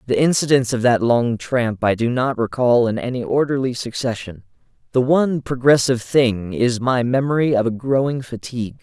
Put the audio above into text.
The incidents of that long tramp I do not recall in any orderly succession. The one progressive thing is my memory of a growing fatigue.